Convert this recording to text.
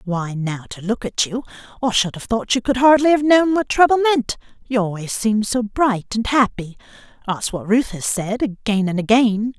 Why, now to look at you, I should have thought you could hardly have known what trouble meant. You always seemed so bright and happy. That's what Ruth has said again and again.